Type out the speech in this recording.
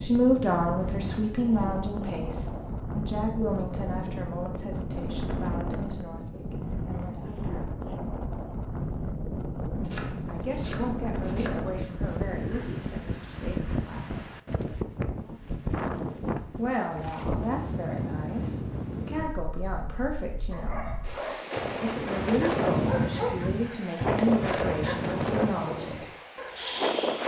She moved on with her sweeping, lounging pace, and Jack Wilmington, after a moment's hesitation, bowed to Miss Northwick and went after her. "I guess you won't get Maria away from her very easy," said Mr. Sater, laughing. "Well, now, that's very nice. You can't go beyond perfect, you know. If it were really so, I should be ready to make any reparation if you acknowledge it.